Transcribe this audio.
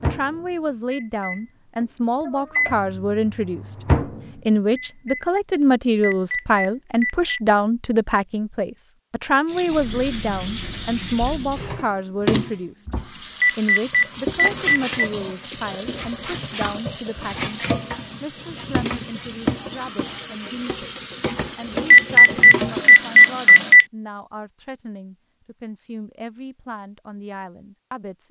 A tramway was laid down, and small box cars were introduced, in which the collected material was piled and pushed down to the packing place. A tramway was laid down, and small box cars were introduced, in which the collected material was piled and pushed down to the packing place. Mr. Fleming introduced rabbits and guinea pigs, and these practices of the farm garden now are threatening to consume every plant on the island. Rabbits